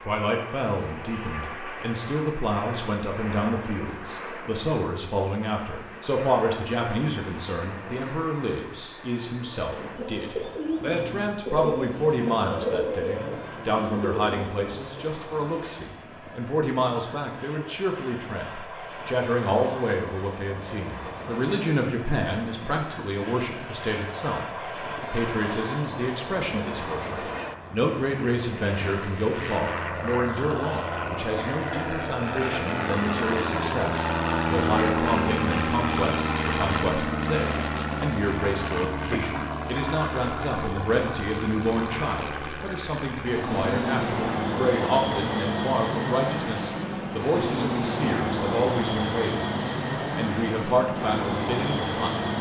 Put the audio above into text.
Twilight fell and deepened, and still the plows went up and down the fields, the sowers following after. So far as the Japanese are concerned, the Emperor lives, is himself dead. They had tramped probably 40 miles that day, down from their hiding places just for a look-see, and 40 miles back they would cheerfully tramp, chattering all the way over what they had seen. The religion of Japan is practically a worship of the state itself. Patriotism is the expression of this worship. No great race adventure can go far, nor endure long, which has no deeper foundation than material success, no higher prompting than conquest, for conquest's sake, and mere race glorification. It is not wrapped up in the brevity of the newborn child, but is something to be acquired afterward. Very often, and far from righteousness, the voices of the seers have always been ravens, and we have harked back to the bidding of the hunter.